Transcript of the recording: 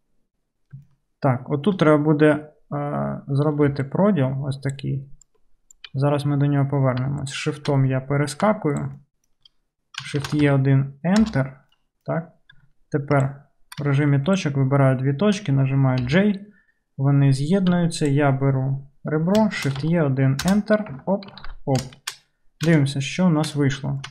Так, отут треба буде зробити проділ, ось такий. Зараз ми до нього повернемось. Shift-ом я перескакую. Shift-E1, Enter. Так. Тепер в режимі точок вибираю дві точки, нажимаю J. Вони з'єднуються. Я беру ребро, Shift-E1, Enter. Оп, оп. Дивимося, що у нас вийшло.